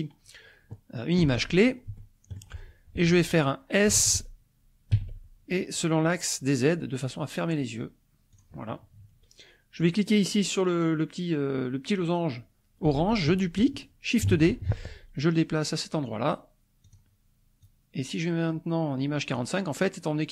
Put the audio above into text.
une image clé, et je vais faire un S, et selon l'axe des Z, de façon à fermer les yeux. Voilà. Je vais cliquer ici sur le petit losange orange, je duplique, Shift D, je le déplace à cet endroit-là. Et si je mets maintenant en image 45, en fait, étant donné